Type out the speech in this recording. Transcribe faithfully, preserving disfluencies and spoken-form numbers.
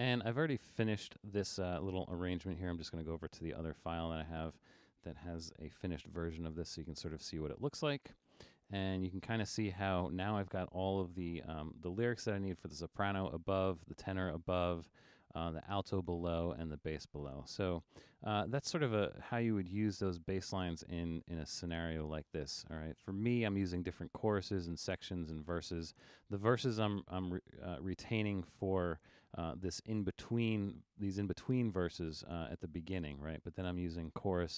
And I've already finished this uh, little arrangement here. I'm just going to go over to the other file that I have that has a finished version of this so you can sort of see what it looks like. And you can kind of see how now I've got all of the, um, the lyrics that I need for the soprano above, the tenor above, uh, the alto below, and the bass below. So uh, that's sort of a, how you would use those bass lines in, in a scenario like this. All right. For me, I'm using different choruses and sections and verses. The verses I'm, I'm re uh, retaining for uh, this in between, these in between verses uh, at the beginning, right? But then I'm using chorus